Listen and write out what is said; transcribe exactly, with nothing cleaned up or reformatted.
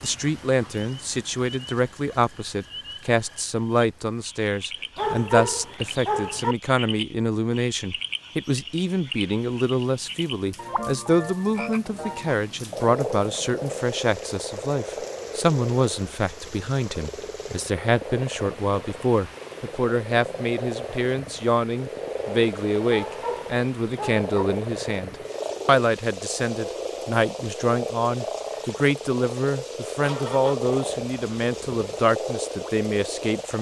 The street lantern, situated directly opposite, cast some light on the stairs, and thus effected some economy in illumination. It was even beating a little less feebly, as though the movement of the carriage had brought about a certain fresh access of life. Someone was, in fact, behind him, as there had been a short while before. The porter half made his appearance, yawning, vaguely awake, and with a candle in his hand. Twilight had descended. Night was drawing on. The great deliverer, the friend of all those who need a mantle of darkness that they may escape from